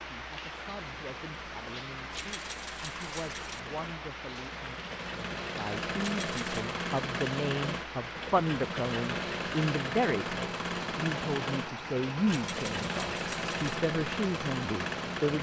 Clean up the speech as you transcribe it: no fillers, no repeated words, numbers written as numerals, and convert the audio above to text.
As a son who has been traveling in peace and who was wonderfully entertained by two people of the name of Thundercone in the very place you told me to say you came from. He said her shoes, handy. There was